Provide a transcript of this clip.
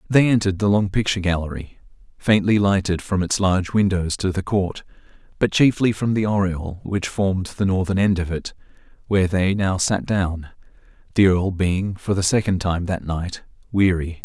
They entered the long picture gallery, faintly lighted from its large windows to the court, but chiefly from the oriel which formed the northern end of it, where they now sat down, the Earl being, for the second time that night, weary.